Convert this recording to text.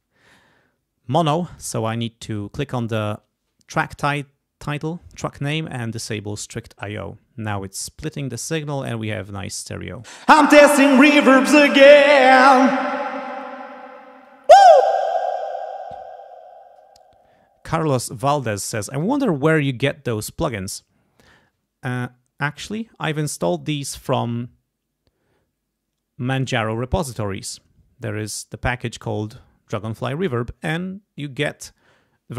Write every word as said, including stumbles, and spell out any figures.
Mono, so I need to click on the track title, track name, and disable strict I O. Now it's splitting the signal and we have nice stereo. I'm testing reverbs again! Carlos Valdez says, I wonder where you get those plugins. Uh, actually, I've installed these from Manjaro repositories. There is the package called Dragonfly Reverb, and you get